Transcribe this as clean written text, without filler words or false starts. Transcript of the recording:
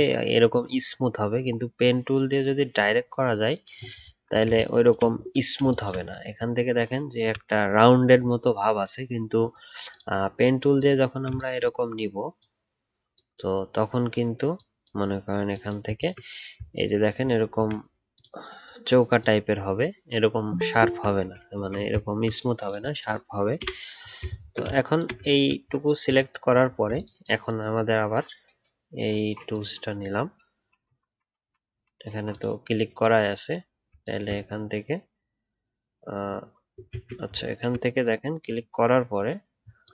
এরকম স্মুথ হবে, কিন্তু পেন টুল দিয়ে যদি ডাইরেক্ট করা যায় তাহলে ওই রকম স্মুথ হবে না। এখান থেকে দেখেন যে একটা রাউন্ডেড মতো ভাব আছে, কিন্তু পেন টুল দিয়ে যখন আমরা এরকম নিব তো তখন কিন্তু মনে করেন এখান থেকে এই যে দেখেন এরকম চৌকা টাইপের হবে, এরকম শার্প হবে না, মানে এরকম স্মুথ হবে না, শার্প হবে। তো এখন এইটুকু সিলেক্ট করার পরে এখন আমাদের আবার এই টুলসটা নিলাম, এখানে তো ক্লিক করাই আছে, তাহলে এখান থেকে আচ্ছা এখান থেকে দেখেন ক্লিক করার পরে